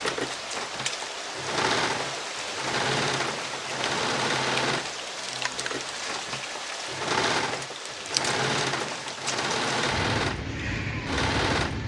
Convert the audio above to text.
(no speech)